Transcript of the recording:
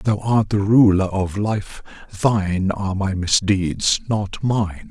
Thou art the ruler of life, thine are my misdeeds, not mine.